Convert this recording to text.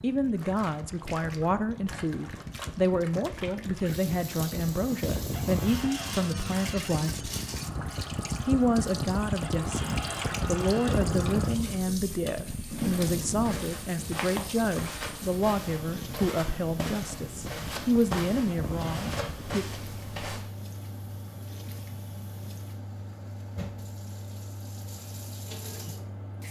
Even the gods required water and food. They were immortal because they had drunk ambrosia and eaten from the plant of life. He was a god of destiny, the Lord of the living and the dead, and was exalted as the great judge, the lawgiver who upheld justice. He was the enemy of wrong.